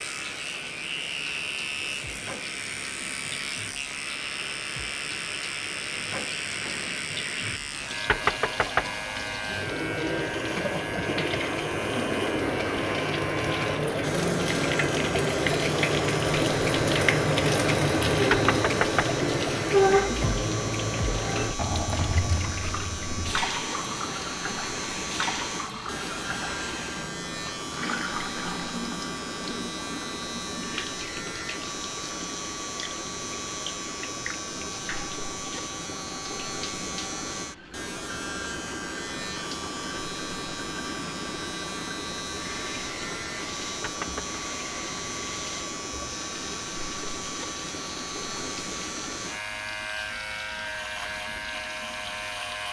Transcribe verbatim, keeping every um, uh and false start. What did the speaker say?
(no speech)